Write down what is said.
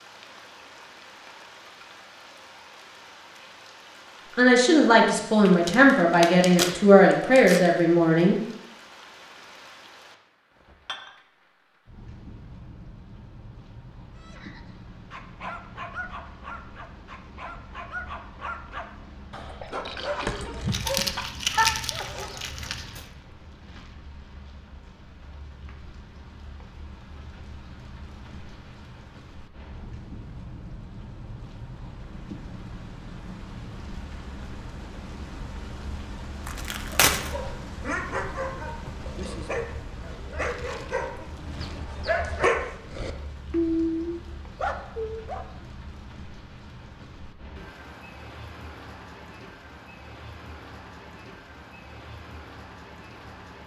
And I shouldn't like to spoil my temper by getting up to early prayers every morning.